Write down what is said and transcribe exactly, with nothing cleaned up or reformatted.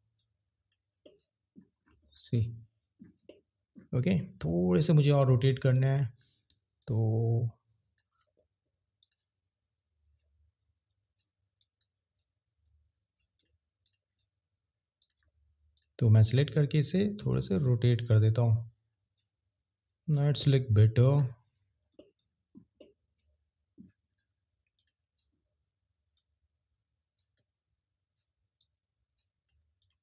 सी okay. थोड़े से मुझे और रोटेट करना है, तो तो मैं सिलेक्ट करके इसे थोड़े से रोटेट कर देता हूँ। Now it's look better.